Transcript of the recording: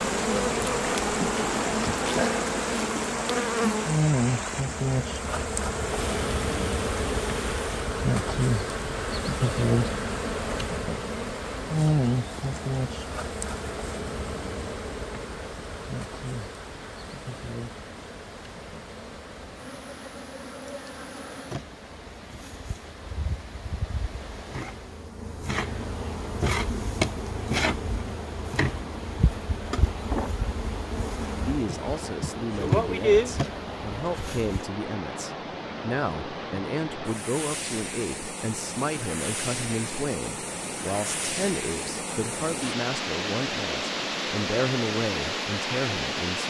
What we do? And help came to the emmets. Now, an ant would go up to an ape and smite him and cut him in twain, whilst 10 apes could hardly master one ant and bear him away and tear him in